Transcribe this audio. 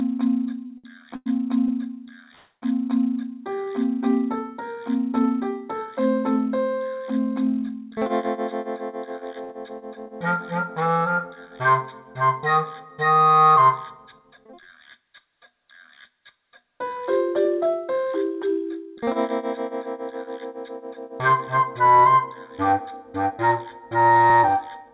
(no speech)